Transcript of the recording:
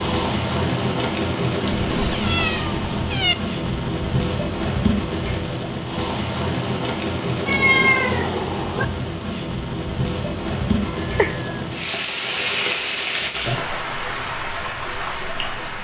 (no speech)